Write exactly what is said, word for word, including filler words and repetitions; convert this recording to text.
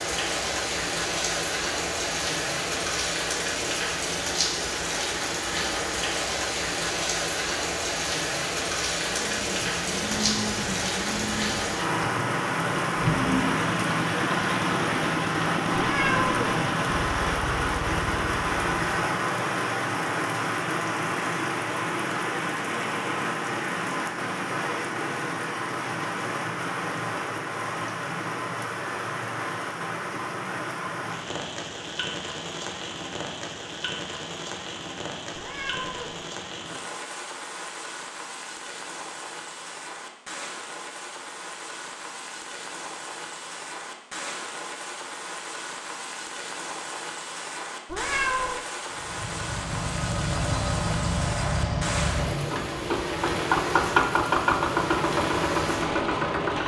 (no speech)